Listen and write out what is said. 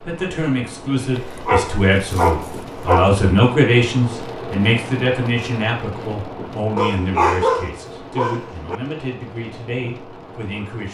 that the term exclusive is too absolute, allows of no gradations, and makes the definition applicable only in the rarest cases. Due in a limited degree today for the increased